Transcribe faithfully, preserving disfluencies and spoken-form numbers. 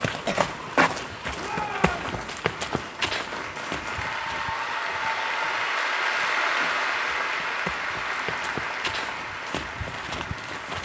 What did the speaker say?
(no speech)